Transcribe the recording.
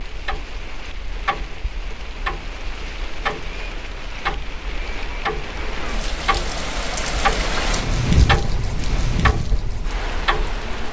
(no speech)